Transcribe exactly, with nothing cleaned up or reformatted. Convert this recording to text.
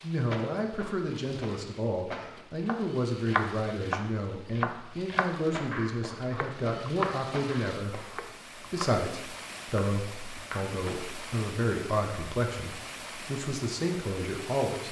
No, I prefer the gentlest of all. I never was a very good rider, as you know, and in my grocery business I have got more awkward than ever. Besides, fellow, although of a very odd complexion, which was the same color as your olives,